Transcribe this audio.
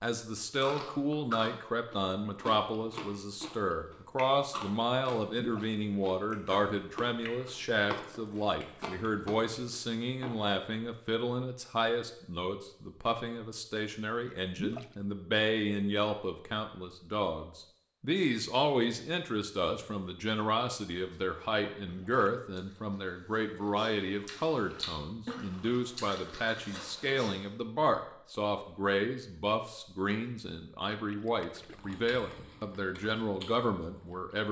As the still, cool night crept on, Metropolis was astir. Across the mile of intervening water darted tremulous shafts of light. We heard voices singing and laughing, a fiddle in its highest notes, the puffing of a stationary engine, and the bay and yelp of countless dogs. These always interest us from the generosity of their height and girth, and from their great variety of color tones, induced by the patchy scaling of the bark, soft grays, buffs, greens, and ivory whites prevailing. Of their general government were ever